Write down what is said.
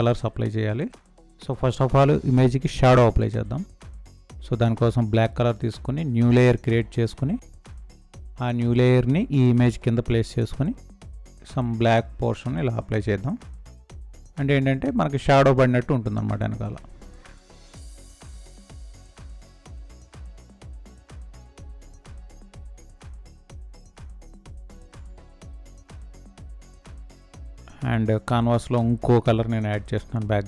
Colours apply చేయాలి. So first of all ఇమేజ్కి shadow apply చేద్దాం. So దానికోసం బ్లాక్ కలర్ తీసుకొని న్యూ లేయర్ క్రియేట్ చేసుకుని ఆ న్యూ లేయర్ని ఈ ఇమేజ్ కింద ప్లేస్ చేసుకొని సమ్ బ్లాక్ పోర్షన్ ఇలా అప్లై చేద్దాం. అంటే ఏంటంటే మనకి షాడో పడినట్టు ఉంటుందన్నమాట వెనకాల. అండ్ కాన్వాస్లో ఇంకో కలర్ నేను యాడ్ చేస్తున్నాను బ్యాక్